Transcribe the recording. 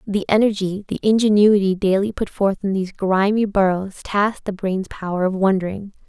The energy, the ingenuity daily put forth in these grimy burrows tasked the brain's power of wondering.